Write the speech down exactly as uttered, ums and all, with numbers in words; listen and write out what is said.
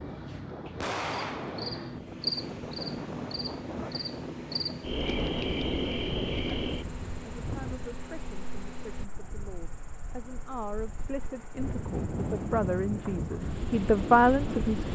As a time of refreshing from the presence of the Lord, as an hour of blessed intercourse with a brother in Jesus. Heed the violence of his